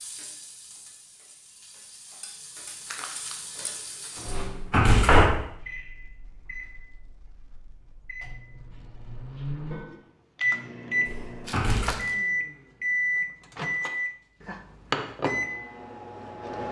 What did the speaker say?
(no speech)